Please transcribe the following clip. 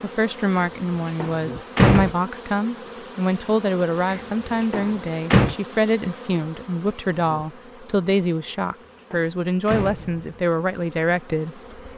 Her first remark in the morning was, "Has my box come?" And when told that it would arrive sometime during the day, she fretted and fumed and whipped her doll, till Daisy was shocked. Hers would enjoy lessons if they were rightly directed,